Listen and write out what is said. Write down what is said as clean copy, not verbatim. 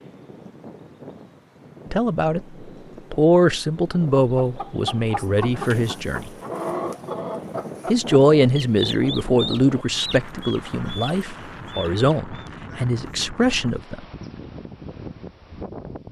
Tell about it. Poor simpleton Bobo was made ready for his journey. His joy and his misery before the ludicrous spectacle of human life are his own, and his expression of them